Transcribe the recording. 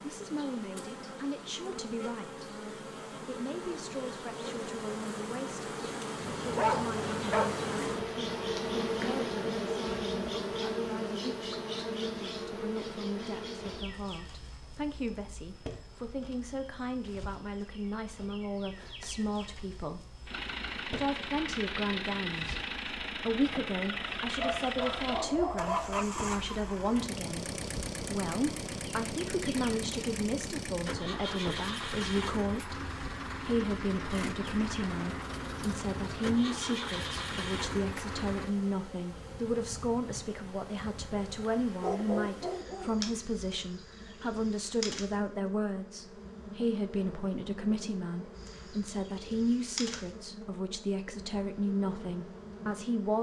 Mrs. Mole made it, and it's sure to be right. It may be a straw's breadth short or along the waist, but what might be from the depths of her heart. Thank you, Bessie, for thinking so kindly about my looking nice among all the smart people. But I've plenty of grand gowns. A week ago, I should have said they were far too grand for anything I should ever want again. Well, I think we could manage to give Mr. Thornton a dinner bath, as you call it. He had been appointed a committee man, and said that he knew secrets of which the Exeteric knew nothing. He would have scorned to speak of what they had to bear to anyone who might, from his position, have understood it without their words. He had been appointed a committee man, and said that he knew secrets of which the Exeteric knew nothing. As he was